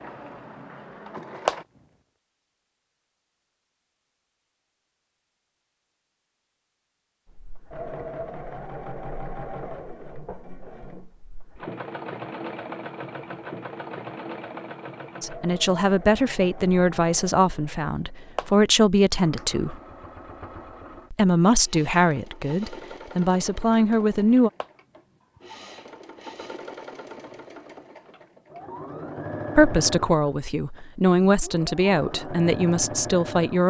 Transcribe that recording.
And it shall have a better fate than your advice has often found, for it shall be attended to. Emma must do Harriet good, and by supplying her with a new purpose to quarrel with you, knowing Weston to be out, and that you must still fight your